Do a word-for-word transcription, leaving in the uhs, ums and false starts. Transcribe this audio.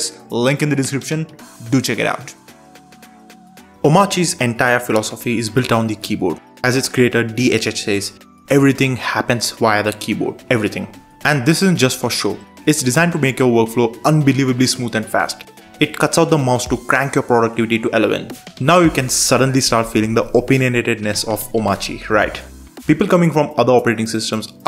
link in the description. Do check it out. Omachi's entire philosophy is built on the keyboard. As its creator D H H says, everything happens via the keyboard, everything. And this isn't just for show. It's designed to make your workflow unbelievably smooth and fast. It cuts out the mouse to crank your productivity to eleven. Now you can suddenly start feeling the opinionatedness of Omachi, right? People coming from other operating systems